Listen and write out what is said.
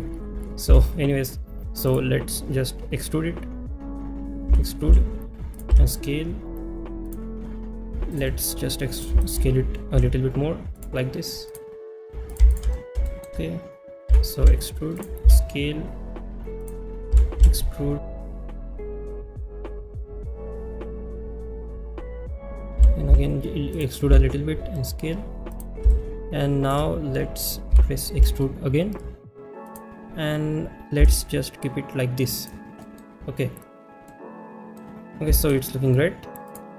So anyways, so let's just extrude it, extrude and scale. Let's just scale it a little bit more like this. Okay, so extrude, scale, extrude, and again extrude a little bit and scale. And now let's press extrude again, and let's just keep it like this. Okay, so it's looking great.